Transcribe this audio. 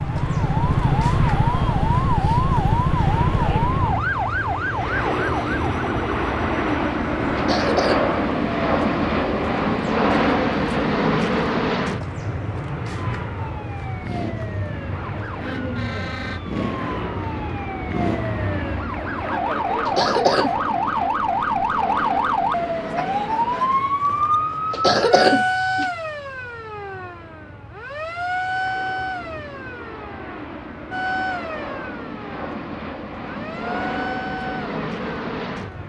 (no speech)